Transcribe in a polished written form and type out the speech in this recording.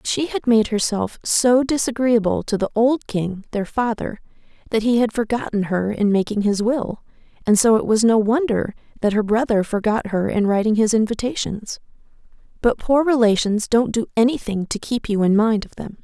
She had made herself so disagreeable to the old king, their father, that he had forgotten her in making his will, and so it was no wonder that her brother forgot her in writing his invitations. But poor relations don't do anything to keep you in mind of them.